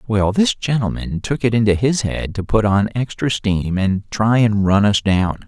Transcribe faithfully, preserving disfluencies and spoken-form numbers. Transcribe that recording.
Well, this gentleman took it into his head to put on extra steam and try and run us down.